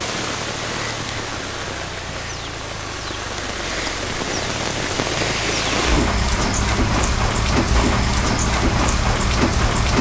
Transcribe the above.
(no speech)